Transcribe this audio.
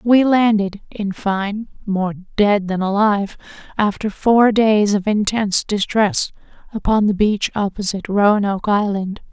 We landed, in fine, more dead than alive, after 4 days of intense distress, upon the beach opposite Roanoke Island.